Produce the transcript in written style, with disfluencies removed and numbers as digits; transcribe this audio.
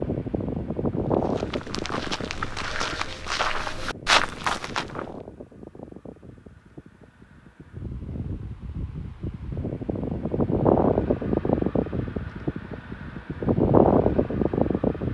(no speech)